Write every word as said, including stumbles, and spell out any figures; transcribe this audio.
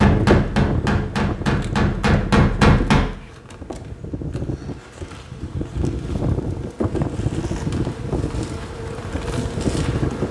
(no speech)